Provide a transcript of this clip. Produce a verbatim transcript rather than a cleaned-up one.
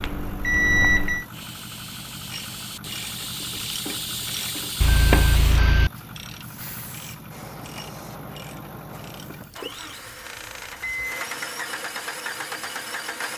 (no speech)